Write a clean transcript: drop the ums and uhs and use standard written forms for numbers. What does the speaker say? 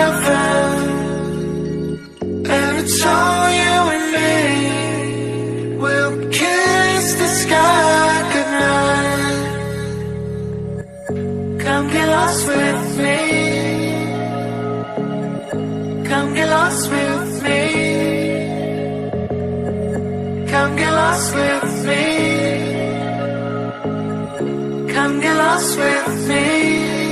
And it's all you and me. We'll kiss the sky goodnight. Come get lost with me. Come get lost with me. Come get lost with me. Come get lost with me.